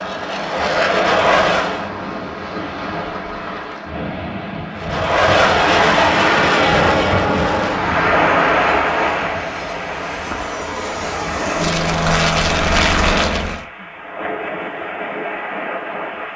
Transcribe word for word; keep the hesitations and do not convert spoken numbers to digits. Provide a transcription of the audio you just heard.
(no speech)